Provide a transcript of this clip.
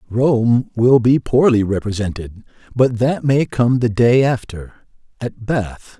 Rome will be poorly represented, but that may come the day after, at Bath.